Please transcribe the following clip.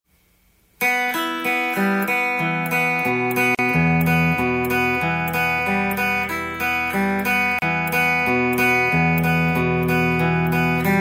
(no speech)